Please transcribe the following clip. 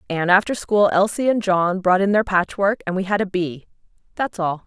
And after school, Elsie and John brought in their patchwork, and we had a bee. That's all.